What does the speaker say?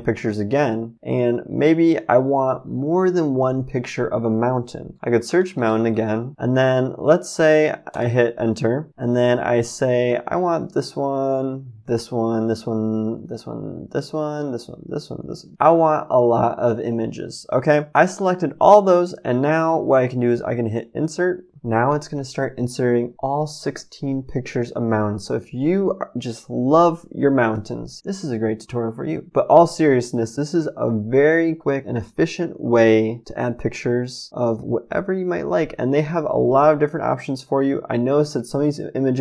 pictures again, and maybe I want more than one picture of a mountain. I could search mountain again, and then let's say I hit enter, and then I say I want this one, this one, this one, this one, this one, this one, this one, this one. I want a lot of images, okay? I selected all those, and now what I can do is I can hit insert. Now it's going to start inserting all 16 pictures of mountains. So if you just love your mountains, this is a great tutorial for you. But all seriousness, this is a very quick and efficient way to add pictures of whatever you might like. And they have a lot of different options for you. I noticed that some of these images